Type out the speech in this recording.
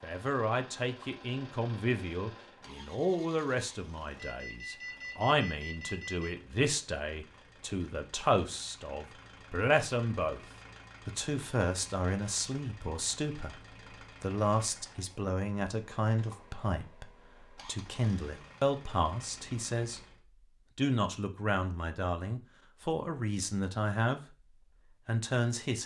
if ever I take it in convivial in all the rest of my days, I mean to do it this day to the toast of bless 'em both. The two first are in a sleep or stupor. The last is blowing at a kind of pipe to kindle it. Well past, he says. Do not look round, my darling, for a reason that I have, and turns his